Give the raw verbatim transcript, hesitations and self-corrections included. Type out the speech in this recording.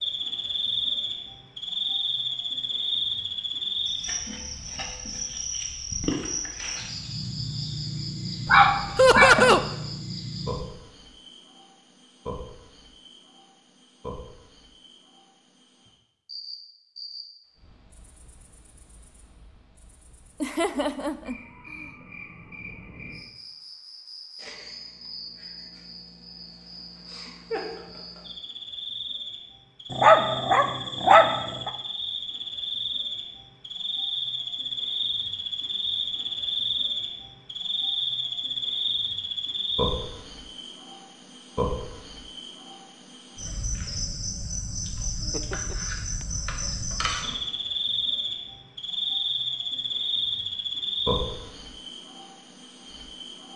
Oh.